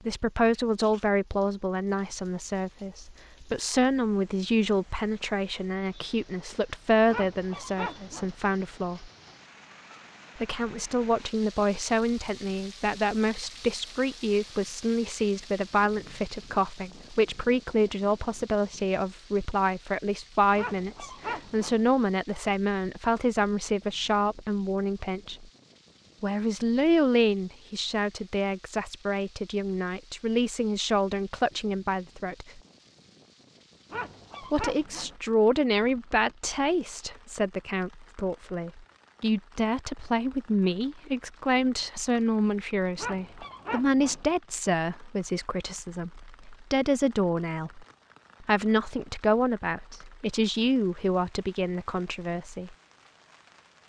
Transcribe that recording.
This proposal was all very plausible and nice on the surface, but Cernan, with his usual penetration and acuteness, looked further than the surface and found a flaw. The Count was still watching the boy so intently that that most discreet youth was suddenly seized with a violent fit of coughing, which precluded all possibility of reply for at least 5 minutes, and Sir Norman at the same moment felt his arm receive a sharp and warning pinch. "Where is Leoline?" he shouted the exasperated young knight, releasing his shoulder and clutching him by the throat. "What extraordinary bad taste," said the Count thoughtfully. "Do you dare to play with me?" exclaimed Sir Norman furiously. "The man is dead, sir," was his criticism. "Dead as a doornail. I have nothing to go on about. It is you who are to begin the controversy."